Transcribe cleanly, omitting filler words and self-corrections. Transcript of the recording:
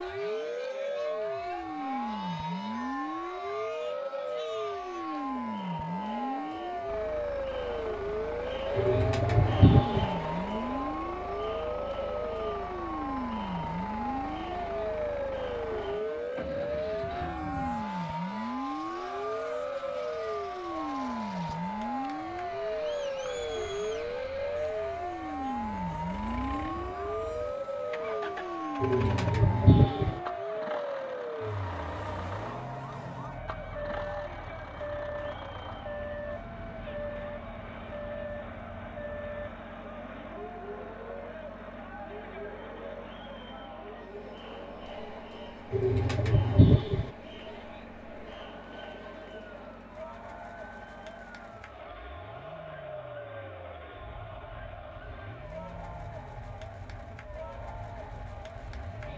(no speech)